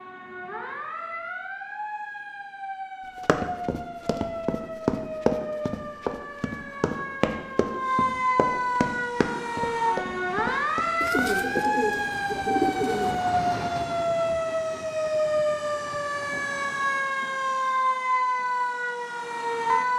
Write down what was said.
(no speech)